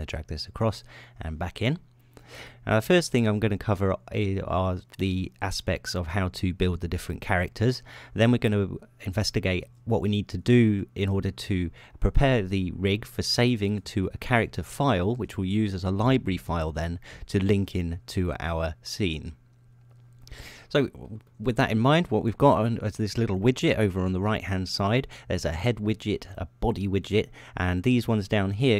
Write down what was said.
Drag this across and back in. The first thing I'm going to cover are the aspects of how to build the different characters. Then we're going to investigate what we need to do in order to prepare the rig for saving to a character file, which we'll use as a library file then to link in to our scene. So with that in mind, what we've got is this little widget over on the right hand side. There's a head widget, a body widget, and these ones down here